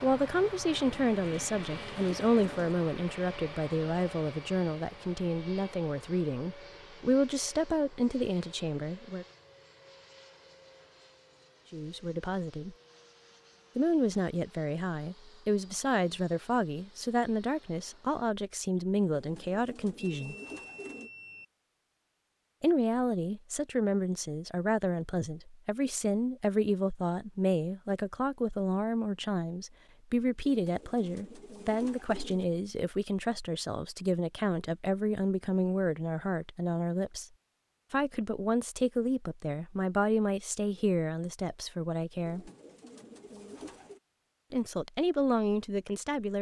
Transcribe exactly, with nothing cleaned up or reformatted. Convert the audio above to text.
While the conversation turned on this subject, and was only for a moment interrupted by the arrival of a journal that contained nothing worth reading, we will just step out into the antechamber where shoes were deposited. The moon was not yet very high. It was besides rather foggy, so that in the darkness all objects seemed mingled in chaotic confusion. In reality, such remembrances are rather unpleasant. Every sin, every evil thought may, like a clock with alarm or chimes, be repeated at pleasure. Then the question is if we can trust ourselves to give an account of every unbecoming word in our heart and on our lips. If I could but once take a leap up there, my body might stay here on the steps for what I care. Insult any belonging to the constabulary